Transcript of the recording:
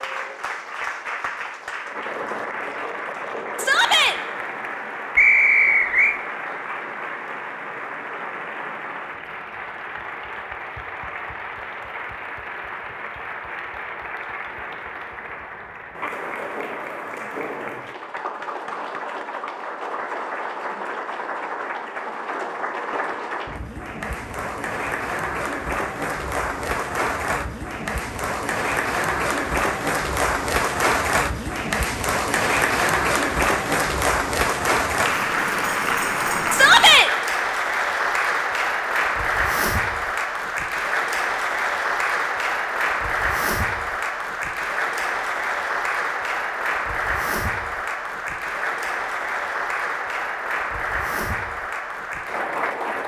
Stop it!